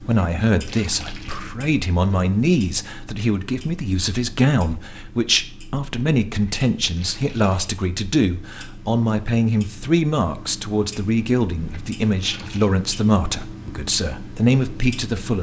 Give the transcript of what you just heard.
When I heard this, I prayed him on my knees that he would give me the use of his gown, which, after many contentions, he at last agreed to do, on my paying him 3 marks towards the regilding of the image of Laurence the Martyr. Good sir, the name of Peter the Fuller